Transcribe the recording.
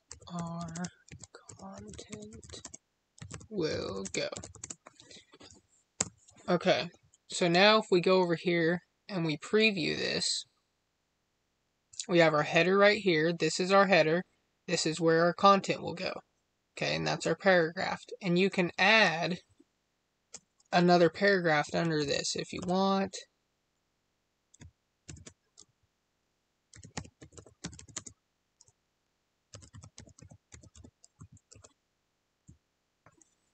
our content will go. Okay, so now if we go over here and we preview this, we have our header right here. This is our header. This is where our content will go. Okay, and that's our paragraph. And you can add another paragraph under this if you want.